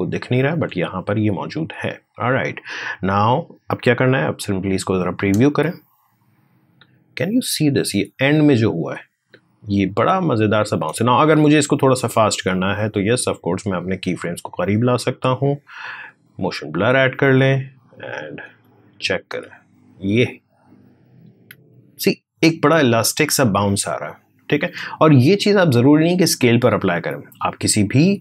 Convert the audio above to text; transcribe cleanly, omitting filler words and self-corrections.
दिख नहीं रहा है बट यहाँ पर ये मौजूद है। ऑलराइट, नाउ अब क्या करना है, अब सिंपली इसको ज़रा प्रीव्यू करें। कैन यू सी दिस, ये एंड में जो हुआ है ये बड़ा मज़ेदार सा बाउंस है ना। अगर मुझे इसको थोड़ा सा फास्ट करना है तो यस ऑफ कोर्स मैं अपने की फ्रेम्स को करीब ला सकता हूँ, मोशन ब्लर ऐड कर लें एंड चेक करें, ये सी एक बड़ा इलास्टिक सा बाउंस आ रहा है, ठीक है। और ये चीज़ आप ज़रूरी नहीं कि स्केल पर अप्लाई करें, आप किसी भी